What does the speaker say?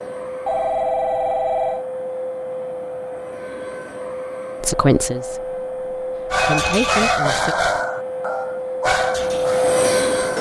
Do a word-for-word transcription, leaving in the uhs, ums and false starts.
Consequences. Temptation and